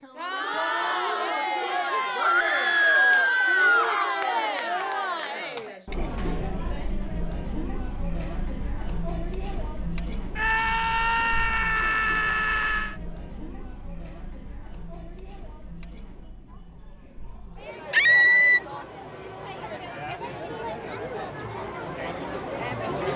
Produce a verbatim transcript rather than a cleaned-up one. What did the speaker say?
(no speech)